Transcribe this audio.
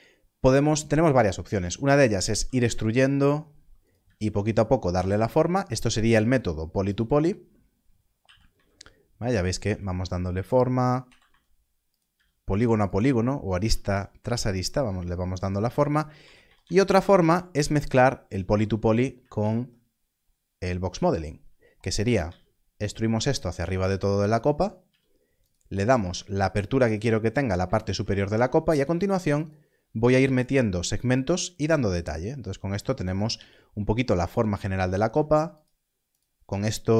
tenemos varias opciones. Una de ellas es ir extruyendo y poquito a poco darle la forma. Esto sería el método poly to poly. ¿Vale? Ya veis que vamos dándole forma, polígono a polígono o arista tras arista, le vamos dando la forma. Y otra forma es mezclar el poly to poly con el box modeling, que sería, extruimos esto hacia arriba de todo de la copa, le damos la apertura que quiero que tenga la parte superior de la copa y a continuación voy a ir metiendo segmentos y dando detalle. Entonces con esto tenemos un poquito la forma general de la copa, con esto